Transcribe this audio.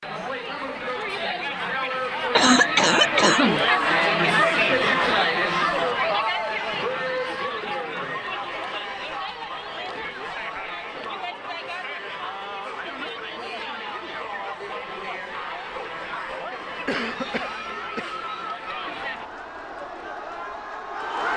(no speech)